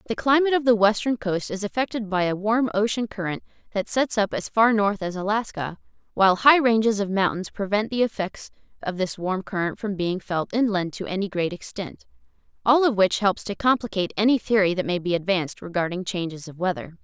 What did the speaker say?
The climate of the western coast is affected by a warm ocean current that sets up as far north as Alaska, while high ranges of mountains prevent the effects of this warm current from being felt inland to any great extent, all of which helps to complicate any theory that may be advanced regarding changes of weather.